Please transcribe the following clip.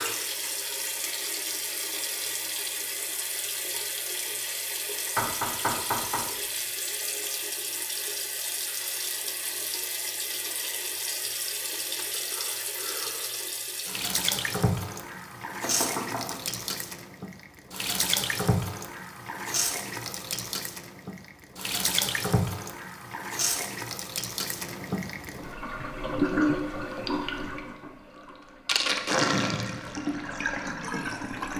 (no speech)